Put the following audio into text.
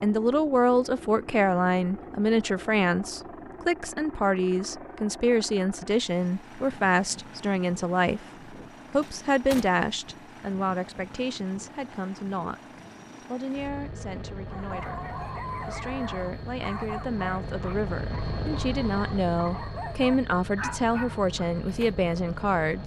In the little world of Fort Caroline, a miniature France, cliques and parties, conspiracy and sedition were fast stirring into life. Hopes had been dashed, and wild expectations had come to naught. Laudonnière sent to reconnoiter. A stranger lay anchored at the mouth of the river, and she did not know, came and offered to tell her fortune with the abandoned cards.